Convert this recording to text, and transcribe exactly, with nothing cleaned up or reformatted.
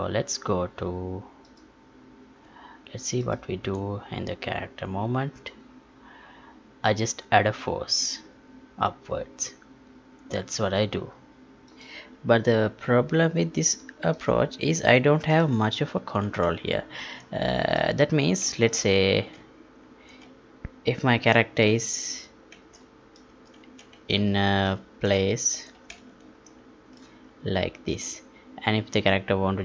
So let's go to, let's see what we do in the character moment. I just add a force upwards. That's what I do. But the problem with this approach is I don't have much of a control here. Uh, that means, let's say if my character is in a place like this, and if the character want to